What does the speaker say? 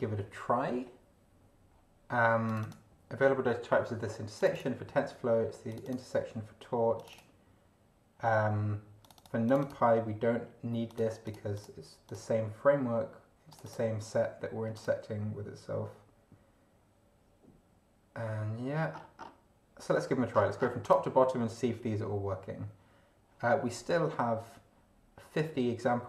give it a try. Available data types of this intersection. For TensorFlow, it's the intersection for torch. For NumPy, we don't need this because it's the same framework. It's the same set that we're intersecting with itself. And yeah, so let's give them a try. Let's go from top to bottom and see if these are all working. We still have 50 examples